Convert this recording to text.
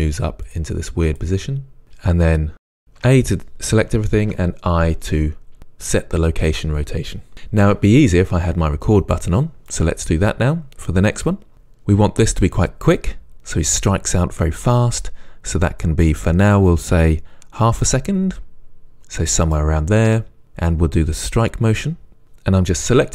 moves up into this weird position, and then A to select everything and I to set the location rotation. Now it'd be easier if I had my record button on, so let's do that now for the next one. We want this to be quite quick, so he strikes out very fast, so that can be, for now we'll say half a second, so somewhere around there, and we'll do the strike motion, and I'm just selecting